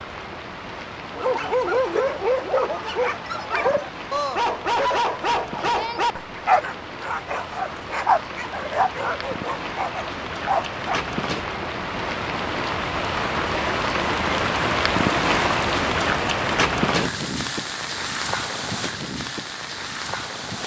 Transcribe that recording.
(no speech)